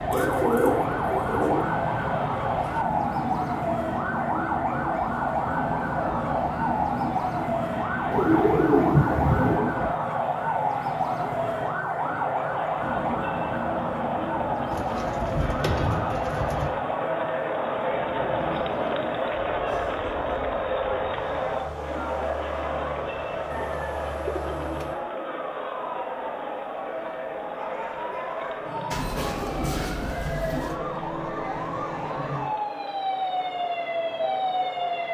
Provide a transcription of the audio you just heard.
(no speech)